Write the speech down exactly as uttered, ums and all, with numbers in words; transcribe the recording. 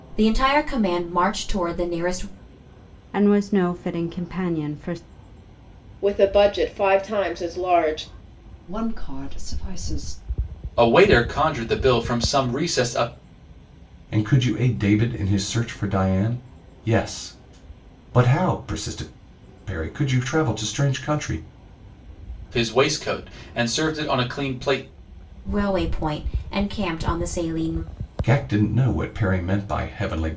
The entire command marched toward the nearest and was no fitting companion for with a budget five times as large. One card suffices. A waiter conjured the bill from some recess up. And could you aid David in his search for Diane? Yes. But how? Persisted Perry. Could you travel to strange country? His waistcoat and served it on a clean plate. Railway point and camped on the saline. Gak didn't know what Perry meant by heavenly